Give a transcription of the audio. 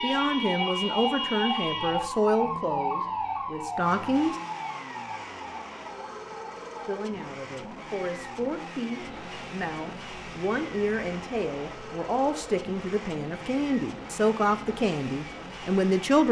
Beyond him was an overturned hamper of soiled clothes with stockings spilling out of it, for his 4 feet, mouth, 1 ear, and tail were all sticking to the pan of candy. Soak off the candy, and when the children